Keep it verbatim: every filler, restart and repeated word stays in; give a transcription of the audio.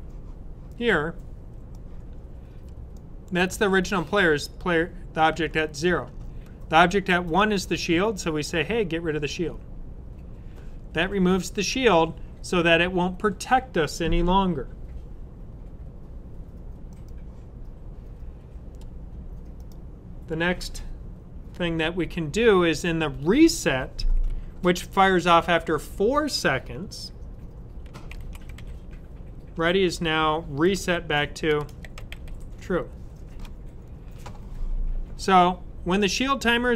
here, that's the original player's player, the object at zero. The object at one is the shield, so we say, hey, get rid of the shield. That removes the shield so that it won't protect us any longer. The next thing that we can do is in the reset, which fires off after four seconds, ready is now reset back to true. So when the shield timer